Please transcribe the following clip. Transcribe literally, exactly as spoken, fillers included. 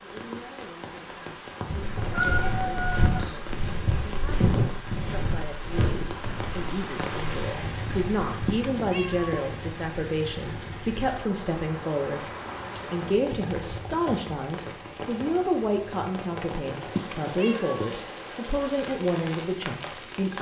Could not, even by the general's disapprobation, be kept from stepping forward, and gave to her astonished eyes the view of a white cotton counterpane, properly folded, reposing at one end of the chest, in